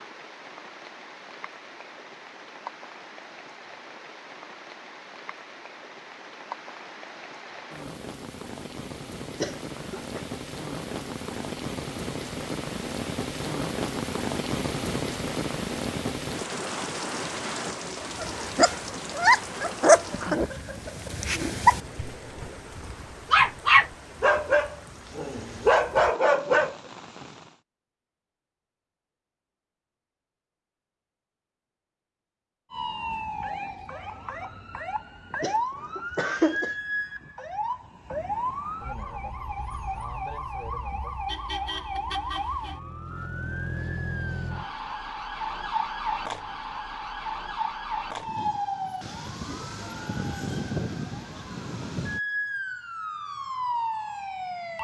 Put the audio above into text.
(no speech)